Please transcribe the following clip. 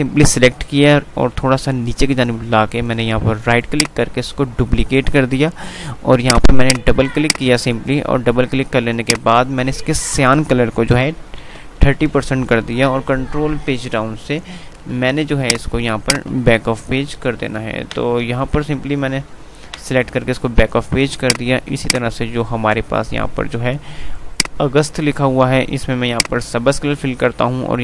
Simply select किया और थोड़ा सा नीचे की जानिब ला के मैंने यहाँ पर राइट क्लिक करके इसको डुप्लीकेट कर दिया और यहाँ पर मैंने डबल क्लिक किया सिंपली, और डबल क्लिक कर लेने के बाद मैंने इसके सियान कलर को जो है 30% कर दिया और कंट्रोल पेज डाउन से मैंने जो है इसको यहाँ पर बैक ऑफ पेज कर देना है। तो यहाँ पर सिंपली मैंने सिलेक्ट करके इसको बैक ऑफ पेज कर दिया। इसी तरह से जो हमारे पास यहाँ पर जो है अगस्त लिखा हुआ है इसमें मैं यहाँ पर सबस कलर फिल करता हूँ और